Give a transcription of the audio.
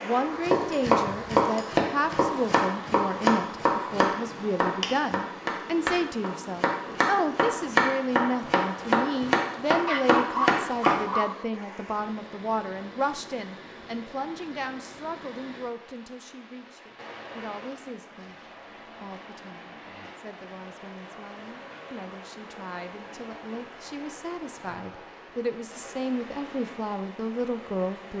One great danger is that perhaps you will think you are in it before it has really begun, and say to yourself, "Oh, this is really nothing to me." Then the lady caught sight of the dead thing at the bottom of the water and rushed in, and plunging down, struggled and groped until she reached it. "It always is there, all the time," said the wise woman, smiling. Another she tried, until at length she was satisfied that it was the same with every flower the little girl threw